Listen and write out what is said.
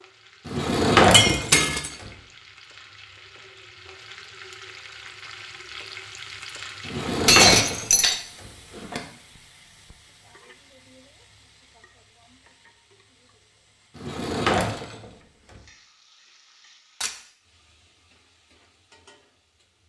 (no speech)